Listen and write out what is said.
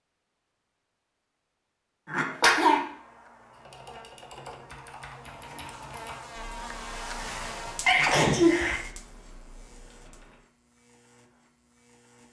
(no speech)